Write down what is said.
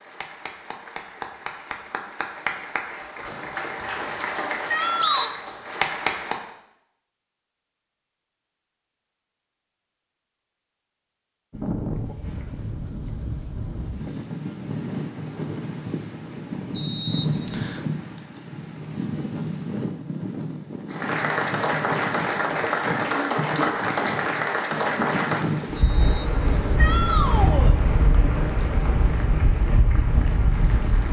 (no speech)